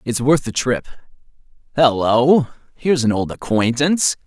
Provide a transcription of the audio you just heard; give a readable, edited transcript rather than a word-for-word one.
It's worth the trip. Hello, here's an old acquaintance.